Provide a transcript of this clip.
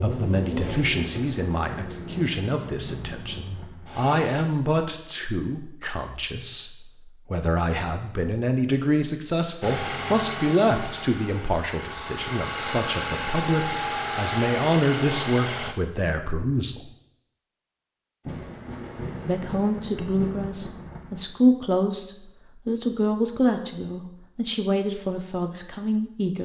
of the many deficiencies in my execution of this intention, I am but too conscious. Whether I have been in any degree successful must be left to the impartial decision of such of the public as may honor this work with their perusal. Back home to the bluegrass, and school closed, the little girl was glad to go, and she waited for her father's coming eagerly.